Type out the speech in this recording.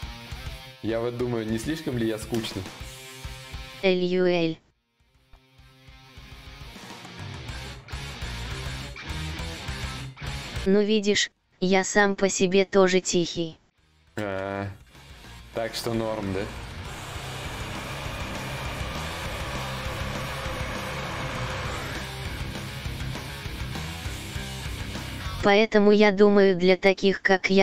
Я вот думаю, не слишком ли я скучный? LUL. Ну видишь, я сам по себе тоже тихий. Так что норм, да? Поэтому я думаю, для таких как я